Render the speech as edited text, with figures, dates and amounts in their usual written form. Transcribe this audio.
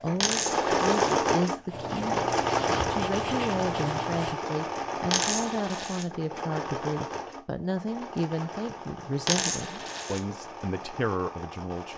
All it is the key to regular origin frantically and called out a quantity of charred debris, but nothing even faintly resembling. And the terror of a general